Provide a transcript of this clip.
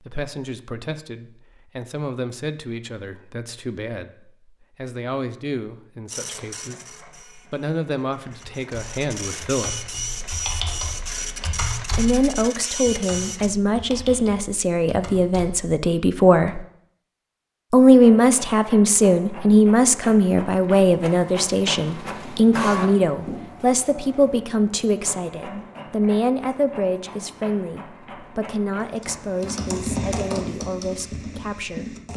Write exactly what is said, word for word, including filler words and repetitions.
The passengers protested, and some of them said to each other, "That's too bad," as they always do in such cases, but none of them offered to take a hand with Philip. And then Oakes told him as much as was necessary of the events of the day before. "Only we must have him soon, and he must come here by way of another station, incognito, lest the people become too excited. The man at the bridge is friendly, but cannot expose his identity or risk capture.